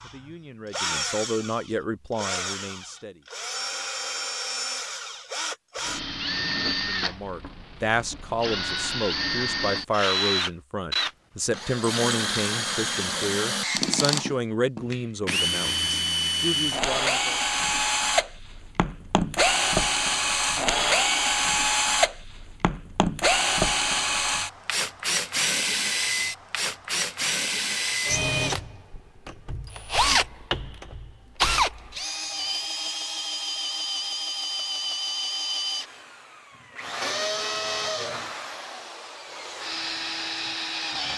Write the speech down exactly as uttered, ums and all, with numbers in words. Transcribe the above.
The Union regiments, although not yet replying, remained steady. Remark, vast columns of smoke pierced by fire rose in front. The September morning came, crisp and clear, the sun showing red gleams over the mountains. Gugu's